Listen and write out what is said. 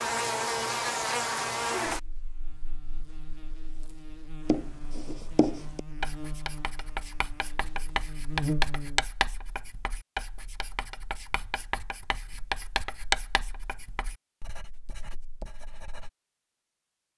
(no speech)